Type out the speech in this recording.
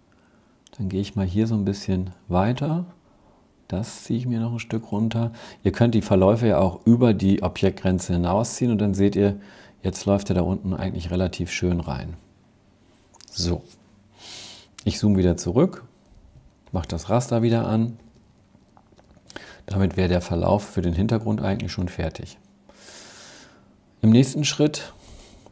Dann gehe ich mal hier so ein bisschen weiter. Das ziehe ich mir noch ein Stück runter. Ihr könnt die Verläufe ja auch über die Objektgrenze hinausziehen und dann seht ihr, jetzt läuft er da unten eigentlich relativ schön rein. So, ich zoome wieder zurück, mache das Raster wieder an. Damit wäre der Verlauf für den Hintergrund eigentlich schon fertig. Im nächsten Schritt